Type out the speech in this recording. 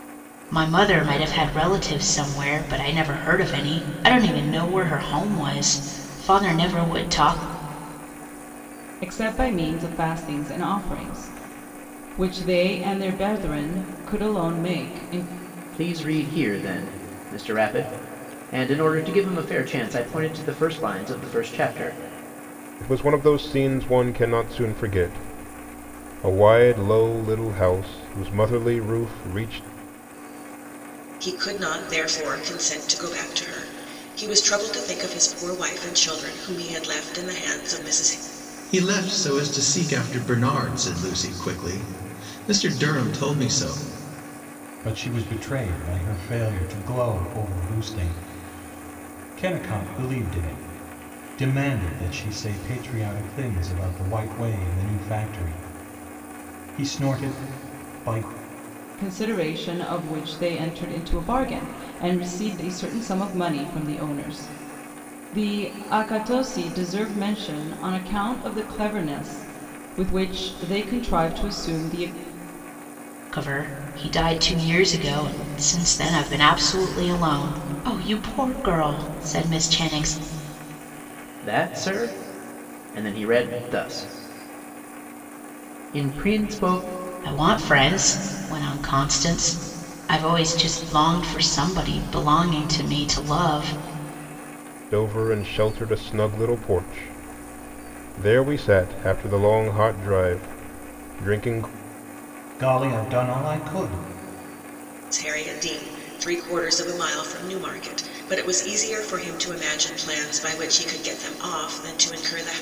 My mother might have had relatives somewhere, but I never heard of any. I don't even know where her home was. Father never would talk. Except by means of fastings and offerings, which they and their brethren could alone make. Please read here, then, Mr. Rapid. And in order to give him a fair chance, I pointed to the first lines of the first chapter. It was one of those scenes one cannot soon forget. A wide, low little house whose motherly roof reached. He could not, therefore, consent to go back to her. He was troubled to think of his poor wife and children, whom he had left in the hands of Mrs. He left so as to seek after Bernard, said Lucy quickly. Mr. Durham told me so. But she was betrayed by her failure to glow over boosting. Kennicott believed in it, demanded that she say patriotic things about the white way in the new factory. He snorted, by consideration of which they entered into a bargain, and received a certain sum of money from the owners. The Akatosi deserve mention on account of the cleverness with which they contrived to assume the cover. He died 2 years ago, and since then I've been absolutely alone. Oh, you poor girl, said Miss Jennings. That, sir? And then he read thus. In principle, I want friends, went on Constance. I've always just longed for somebody belonging to me to love. Over and sheltered a snug little porch. There we sat after the long hot drive, drinking. Golly, I've done all I could. It's Harriet Dean, 3/4 of a mile from Newmarket, but it was easier for him to imagine plans by which he could get them off than to incur the